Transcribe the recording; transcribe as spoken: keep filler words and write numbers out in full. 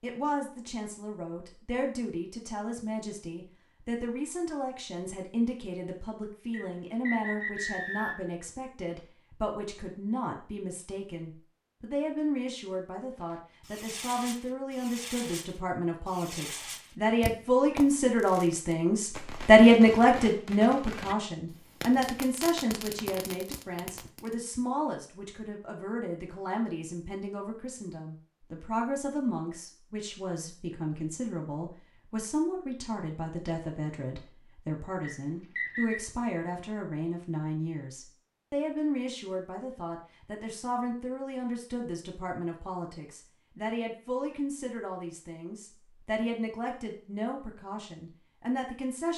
It was, the Chancellor wrote, their duty to tell His Majesty that the recent elections had indicated the public feeling in a manner which had not been expected, but which could not be mistaken. But they had been reassured by the thought that the sovereign thoroughly understood this department of politics, that he had fully considered all these things, that he had neglected no precaution, and that the concessions which he had made to France were the smallest which could have averted the calamities impending over Christendom. The progress of the monks, which was become considerable, was somewhat retarded by the death of Edred, their partisan, who expired after a reign of nine years. They had been reassured by the thought that their sovereign thoroughly understood this department of politics, that he had fully considered all these things, that he had neglected no precaution, and that the concession